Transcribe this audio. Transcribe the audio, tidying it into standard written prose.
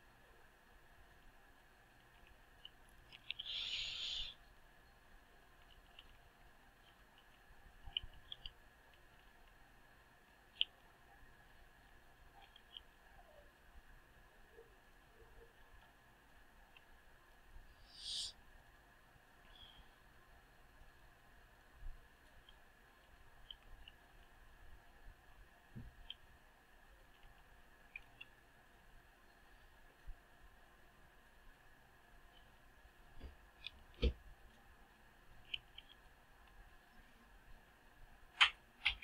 (no speech)